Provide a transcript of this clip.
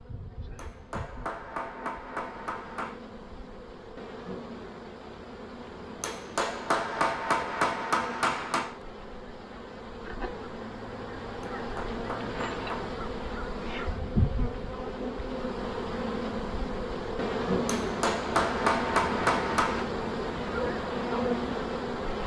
(no speech)